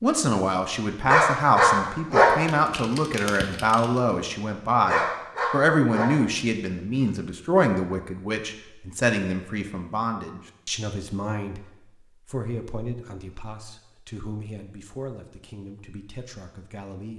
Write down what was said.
Once in a while, she would pass a house and people came out to look at her and bow low as she went by, for everyone knew she had been the means of destroying the wicked witch and setting them free from bondage. Of his mind, for he appointed Antipas, to whom he had before left the kingdom, to be Tetrarch of Galilee,